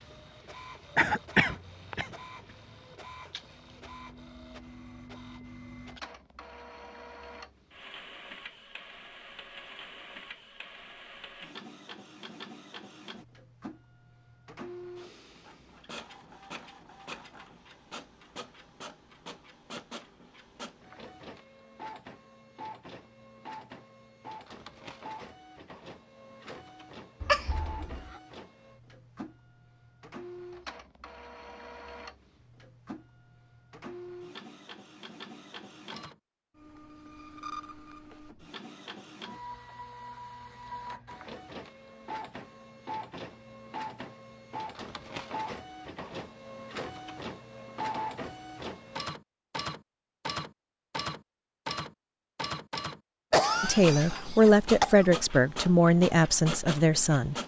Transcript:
Taylor were left at Fredericksburg to mourn the absence of their son.